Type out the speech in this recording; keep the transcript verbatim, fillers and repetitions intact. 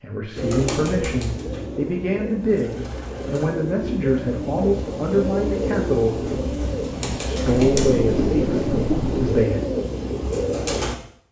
and receiving permission, they began to dig, and when the messengers had almost undermined the Capitol, stole away as safely as they had.